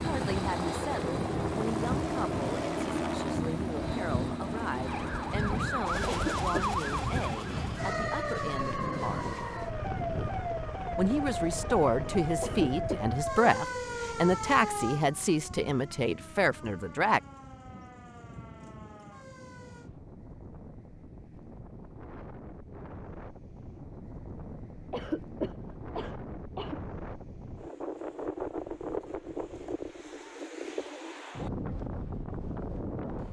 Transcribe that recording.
Hardly had he settled when a young couple in suspiciously new apparel arrived and were shown into drawing room A at the upper end of the park. When he was restored to his feet and his breath, and the taxi had ceased to imitate Fafnir the dragon,